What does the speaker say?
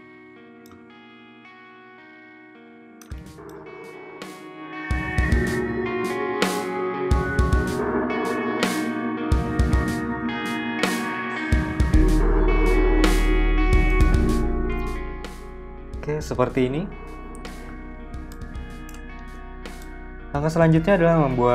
Oke, seperti ini. Langkah selanjutnya adalah membuat